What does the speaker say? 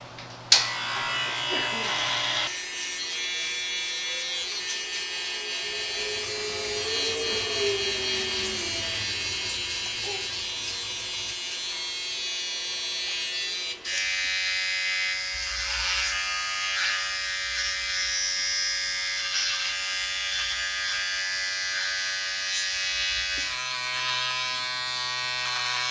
(no speech)